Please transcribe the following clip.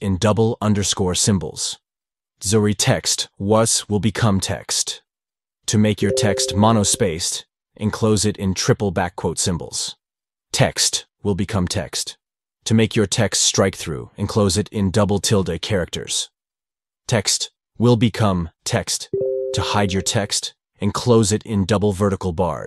in double underscore symbols. Zuri text was will become text. To make your text monospaced, enclose it in triple backquote symbols. Text will become text. To make your text strike through, enclose it in double tilde characters. Text will become text. To hide your text, enclose it in double vertical bars.